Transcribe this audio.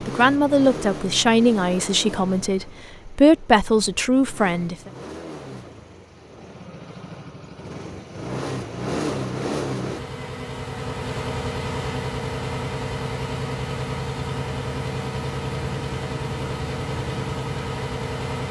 The grandmother looked up with shining eyes as she commented, "Bert Bethel's a true friend."